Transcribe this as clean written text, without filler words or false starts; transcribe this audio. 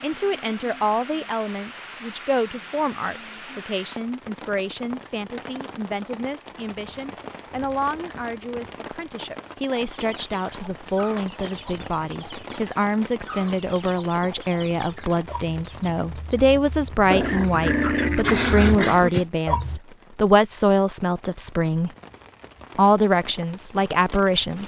Into it enter all the elements which go to form art: vocation, inspiration, fantasy, inventiveness, ambition, and a long and arduous apprenticeship. He lay stretched out to the full length of his big body, his arms extended over a large area of blood-stained snow. The day was as bright and white, but the spring was already advanced. The wet soil smelt of spring. All directions, like apparitions,